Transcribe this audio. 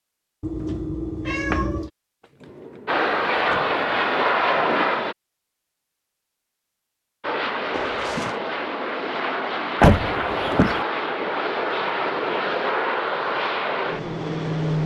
(no speech)